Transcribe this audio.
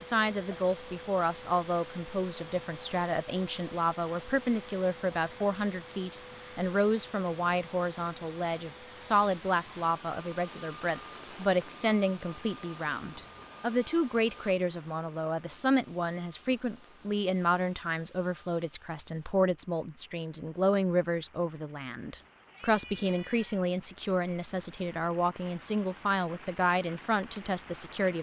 sides of the gulf before us, although composed of different strata of ancient lava, were perpendicular for about 400 feet and rose from a wide horizontal ledge of solid black lava of irregular breadth, but extending completely round. Of the two great craters of Mauna Loa, the summit one has frequently in modern times overflowed its crest and poured its molten streams in glowing rivers over the land. Crust became increasingly insecure and necessitated our walking in single file with the guide in front to test the security of